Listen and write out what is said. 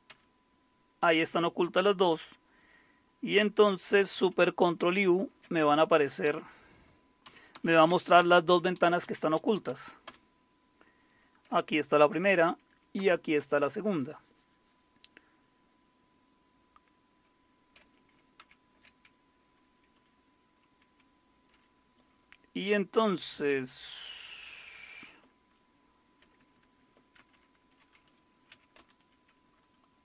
Ahí están ocultas las dos. Y entonces Super Control y U me van a aparecer, me va a mostrar las dos ventanas que están ocultas. Aquí está la primera y aquí está la segunda. Y entonces